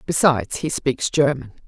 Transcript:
Besides, he speaks German.